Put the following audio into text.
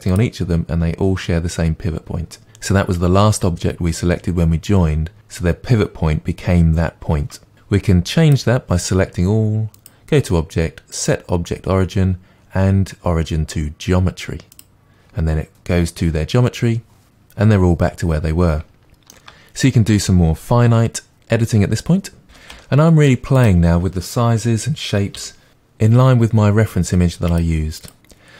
on each of them, and they all share the same pivot point. So that was the last object we selected when we joined, so their pivot point became that point. We can change that by selecting all, go to Object, Set Object Origin, and Origin to Geometry. And then it goes to their geometry, and they're all back to where they were. So you can do some more finite editing at this point. And I'm really playing now with the sizes and shapes in line with my reference image that I used.